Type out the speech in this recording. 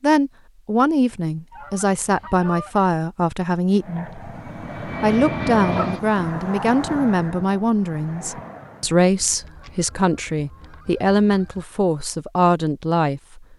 Then, one evening, as I sat by my fire after having eaten, I looked down on the ground and began to remember my wanderings. His race, his country, the elemental force of ardent life,